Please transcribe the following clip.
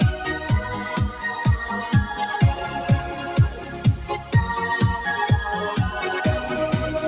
(no speech)